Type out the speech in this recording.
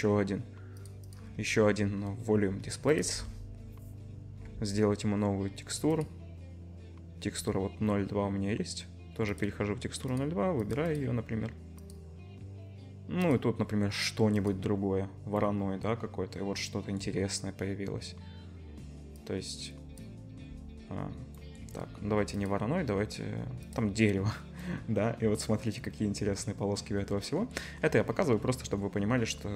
Еще один Volume Displays. Сделать ему новую текстуру. Текстура вот 0.2 у меня есть. Тоже перехожу в текстуру 0.2, выбираю ее, например. Ну и тут, например, что-нибудь другое. Вороной, да, какой-то. И вот что-то интересное появилось. То есть... так, давайте не вороной, давайте... Там дерево. Да, и вот смотрите, какие интересные полоски у этого всего. Это я показываю просто, чтобы вы понимали, что